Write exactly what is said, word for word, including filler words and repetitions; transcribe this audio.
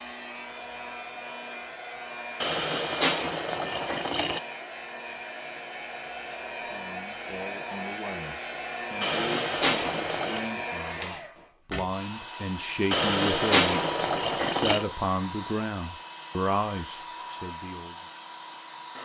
One fall on the way, an old Turkish grandfather, blind and shaky with age, sat upon the ground. "Rise," said the old man.